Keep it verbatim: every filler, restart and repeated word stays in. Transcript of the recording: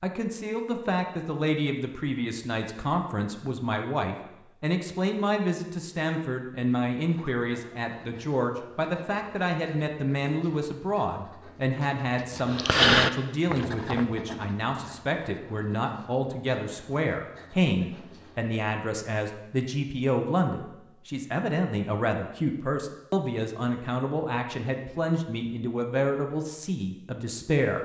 I concealed the fact that the lady of the previous night's conference was my wife, and explained my visit to Stamford and my inquiries at the George by the fact that I had met the man Lewis abroad, and had had some financial dealings with him which I now suspected were not altogether square. Hayne, and the address as the G P O of London. She's evidently a rather cute person. Sylvia's unaccountable action had plunged me into a veritable sea of despair.